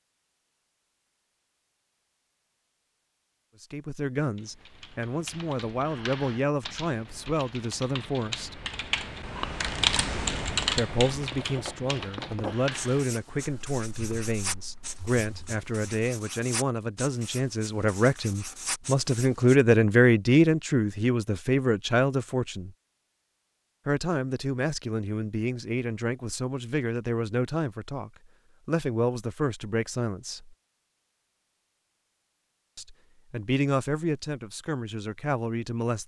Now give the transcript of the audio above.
escape with their guns, and once more the wild rebel yell of triumph swelled through the southern forest. Their pulses became stronger, and the blood flowed in a quickened torrent through their veins. Grant, after a day in which any one of a dozen chances would have wrecked him, must have concluded that in very deed and truth he was the favorite child of fortune. For a time the two masculine human beings ate and drank with so much vigor that there was no time for talk. Leffingwell was the first to break silence, and beating off every attempt of skirmishers or cavalry to molest